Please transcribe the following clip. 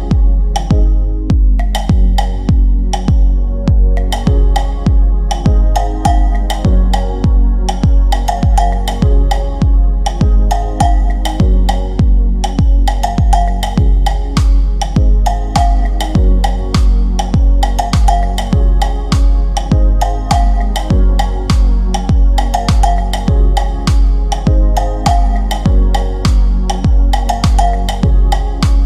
(no speech)